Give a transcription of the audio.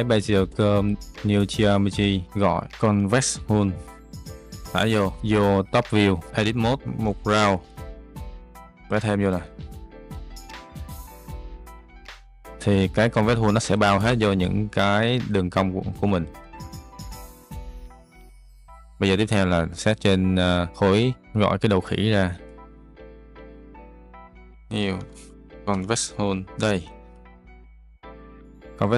Bây giờ cơm new geometry gọi convex hull. Thả vô top view, edit mode, một round. Vẽ thêm vô này. Thì cái convex hull nó sẽ bao hết vô những cái đường cong của mình. Bây giờ tiếp theo là set trên khối, gọi cái đầu khỉ ra. New convex hull đây.